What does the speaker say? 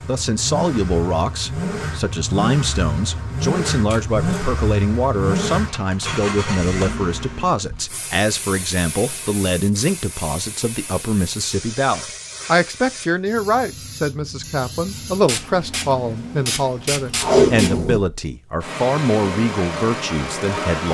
Thus, insoluble rocks, such as limestones, joints enlarged by percolating water, are sometimes filled with metalliferous deposits, as, for example, the lead and zinc deposits of the upper Mississippi Valley. "I expect you're near right," said Mrs. Kaplan, a little crestfallen and apologetic. And nobility are far more regal virtues than headlong